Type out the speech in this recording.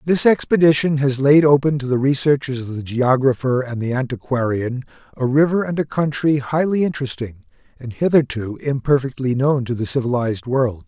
This expedition has laid open to the researchers of the geographer and the antiquarian a river and a country highly interesting and hitherto imperfectly known to the civilized world.